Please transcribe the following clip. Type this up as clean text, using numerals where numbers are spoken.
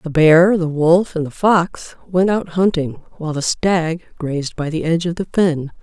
The bear, the wolf, and the fox went out hunting, while the stag grazed by the edge of the fen.